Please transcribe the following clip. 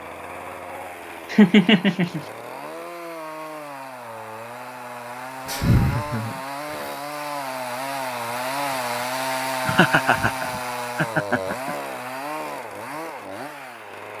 (no speech)